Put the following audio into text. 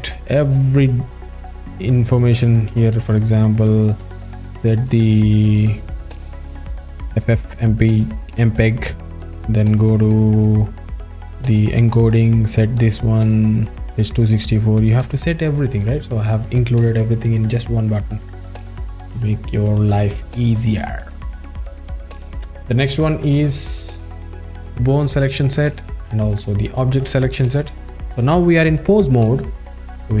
every information here. For example, set the FFmpeg, then go to the encoding, set this one, H264. You have to set everything, right? So I have included everything in just one button. Make your life easier. The next one is bone selection set and also the object selection set. So now we are in pose mode.